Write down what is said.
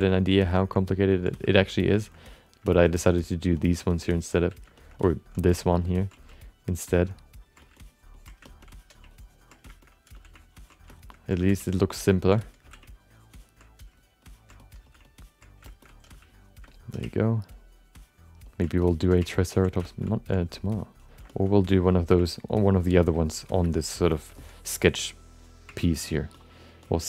an idea how complicated it actually is, but I decided to do these ones here instead of, or this one here instead. At least it looks simpler. There you go. Maybe we'll do a Triceratops tomorrow, or we'll do one of those, or one of the other ones on this sort of sketch piece here. We'll see.